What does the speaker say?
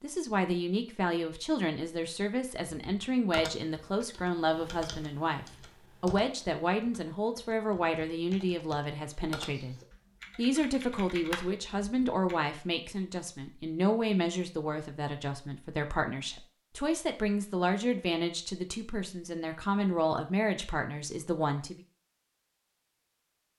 This is why the unique value of children is their service as an entering wedge in the close-grown love of husband and wife, a wedge that widens and holds forever wider the unity of love it has penetrated. Ease or difficulty with which husband or wife makes an adjustment in no way measures the worth of that adjustment for their partnership. Choice that brings the larger advantage to the two persons in their common role of marriage partners is the one to be